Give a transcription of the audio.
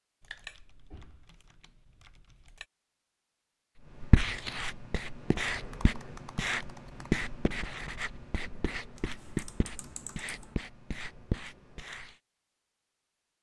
(no speech)